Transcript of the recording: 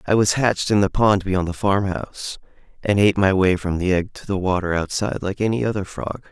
I was hatched in the pond beyond the farmhouse, and ate my way from the egg to the water outside like any other frog.